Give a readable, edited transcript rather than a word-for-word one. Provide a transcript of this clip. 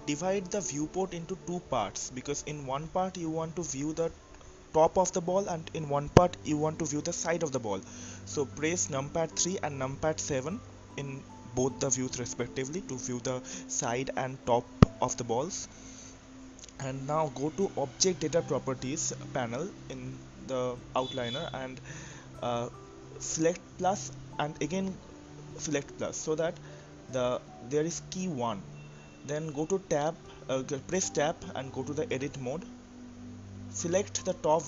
divide the viewport into two parts, because in one part you want to view the top of the ball and in one part you want to view the side of the ball. So press numpad 3 and numpad 7 in both the views respectively to view the side and top of the balls. And now go to object data properties panel in the outliner and select plus and again select plus, so that there is key 1. Then go to tab, press tab and go to the edit mode. Select the top